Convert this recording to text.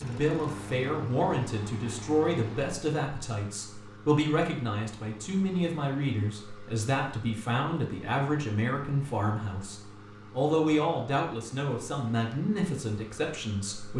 bill of fare warranted to destroy the best of appetites will be recognized by too many of my readers as that to be found at the average American farmhouse, although we all doubtless know of some magnificent exceptions which